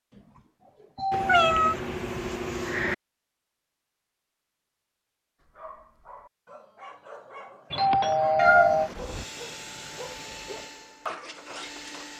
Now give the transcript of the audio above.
(no speech)